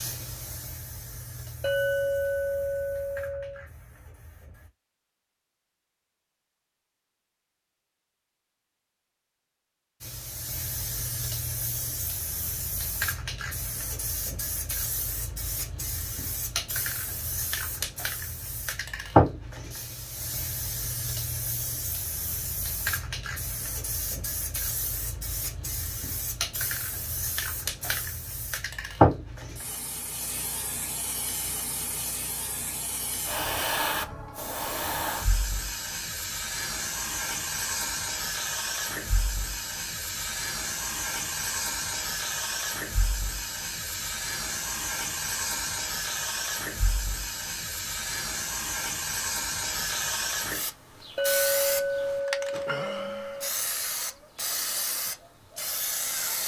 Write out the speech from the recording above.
(no speech)